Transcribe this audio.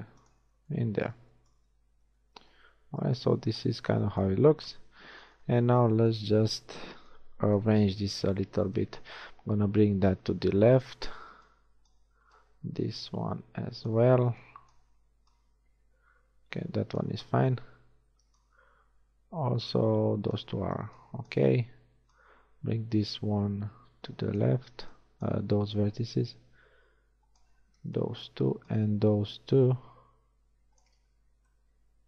in there. Alright, so this is kind of how it looks. And now let's just arrange this a little bit. I'm gonna bring that to the left, this one as well. Okay, that one is fine. Also those two are okay. Bring this one to the left, those vertices, those two and those two.